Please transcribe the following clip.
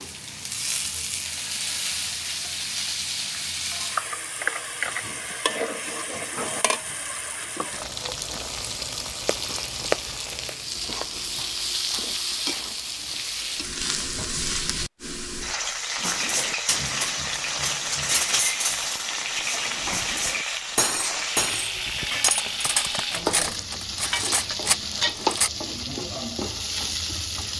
(no speech)